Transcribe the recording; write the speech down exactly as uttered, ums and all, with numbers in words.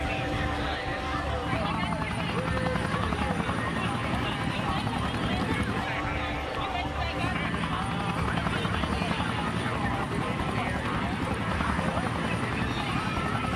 (no speech)